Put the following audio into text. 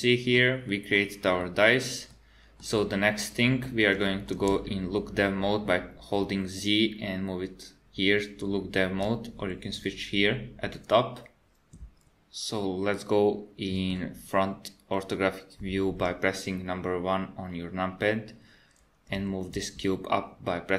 See here, we created our dice. So the next thing, we are going to go in look dev mode by holding Z and move it here to look dev mode, or you can switch here at the top. So let's go in front orthographic view by pressing number 1 on your numpad and move this cube up by pressing